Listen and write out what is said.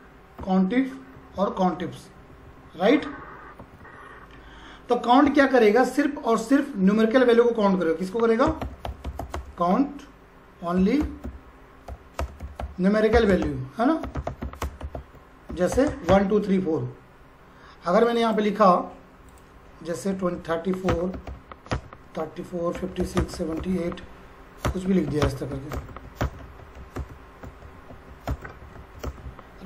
कॉन्टिफ और कॉन्टिफ्स, राइट। तो काउंट क्या करेगा, सिर्फ और सिर्फ न्यूमेरिकल वैल्यू को काउंट करेगा। किसको करेगा, काउंट ओनली न्यूमेरिकल वैल्यू, है ना। जैसे 1 2 3 4, अगर मैंने यहाँ पे लिखा जैसे 34 56 78 कुछ भी लिख दिया इस तरह करके,